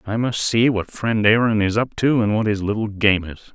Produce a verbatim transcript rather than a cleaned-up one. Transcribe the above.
I must see what friend Aaron is up to and what his little game is.